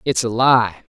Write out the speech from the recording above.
It's a lie.